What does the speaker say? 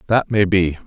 That may be.